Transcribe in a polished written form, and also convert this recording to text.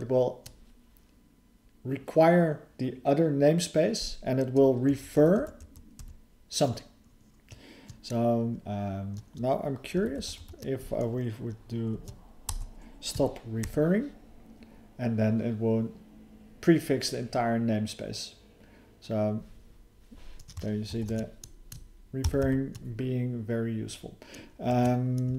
it will require the other namespace and it will refer something. So now I'm curious if we would do stop referring, and then it will prefix the entire namespace. So there you see the referring being very useful.